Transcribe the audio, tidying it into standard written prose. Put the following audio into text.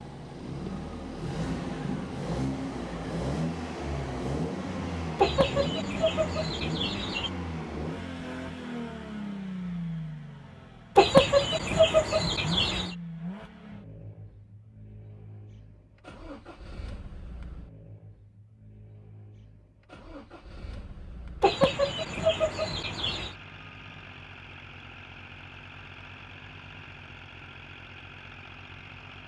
(no speech)